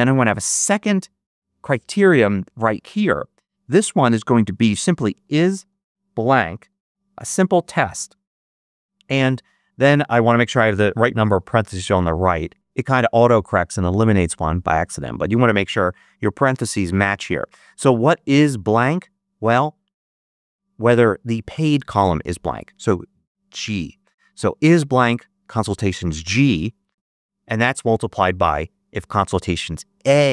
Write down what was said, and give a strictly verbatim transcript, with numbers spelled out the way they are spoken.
And I'm going to have a second criterion right here. This one is going to be simply is blank, a simple test. And then I want to make sure I have the right number of parentheses on the right. It kind of autocorrects and eliminates one by accident, but you want to make sure your parentheses match here. So what is blank? Well, whether the paid column is blank. So G. So is blank consultations G, and that's multiplied by if consultations A